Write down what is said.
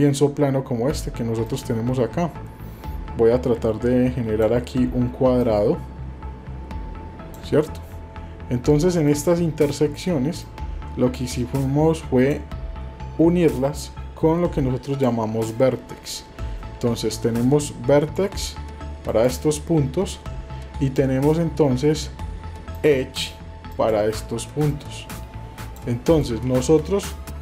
lienzo plano como este que nosotros tenemos acá. Voy a tratar de generar aquí un cuadrado, ¿cierto? Entonces en estas intersecciones lo que hicimos fue unirlas con lo que nosotros llamamos vertex. Entonces tenemos vertex para estos puntos y tenemos entonces edge para estos puntos. Entonces nosotros